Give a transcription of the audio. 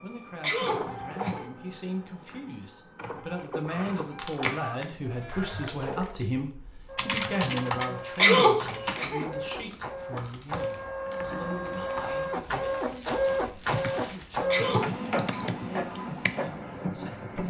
When the crowd chanted around him, he seemed confused, but at the demand of the tall lad who had pushed his way up to him, he began in a rather tremulous voice to read the sheet from the beginning. "'Mine fell into the fire beside his charge chair, and he sank.